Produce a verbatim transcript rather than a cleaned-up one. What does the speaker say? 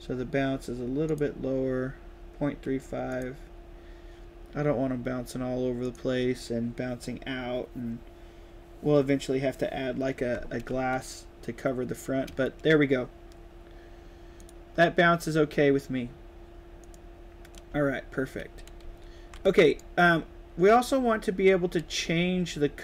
So the bounce is a little bit lower, zero point three five. I don't want them bouncing all over the place and bouncing out, and we'll eventually have to add like a, a glass to cover the front, but there we go. That bounce is okay with me. Alright, perfect. Okay, um, we also want to be able to change the